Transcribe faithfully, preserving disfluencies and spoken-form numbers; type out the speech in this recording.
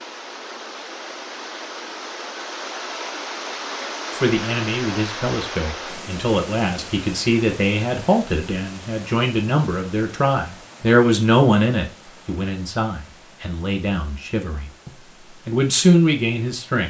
for the enemy with his telescope, until at last he could see that they had halted and had joined a number of their tribe. There was no one in it. He went inside and lay down shivering, and would soon regain his strength.